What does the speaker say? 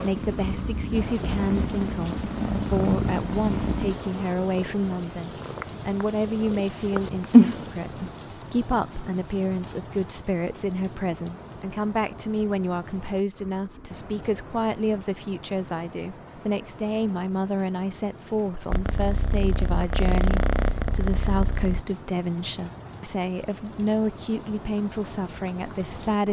make the best excuse you can think of for at once taking her away from London, and whatever you may feel in secret, keep up an appearance of good spirits in her presence, and come back to me when you are composed enough to speak as quietly of the future as I do." The next day my mother and I set forth on the first stage of our journey to the south coast of Devonshire. Of no acutely painful suffering at this sad